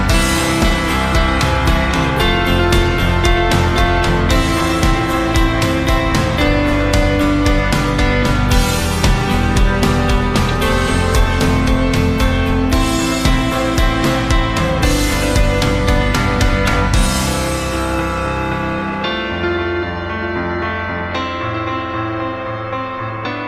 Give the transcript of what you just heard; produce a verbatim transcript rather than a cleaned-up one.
(no speech)